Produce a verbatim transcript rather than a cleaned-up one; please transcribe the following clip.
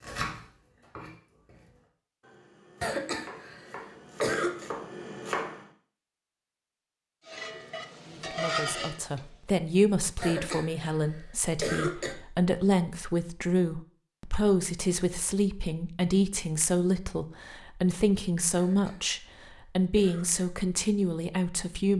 Mother's utter. Then you must plead for me, Helen, said he, and at length withdrew. Suppose it is with sleeping and eating so little, and thinking so much, and being so continually out of humour.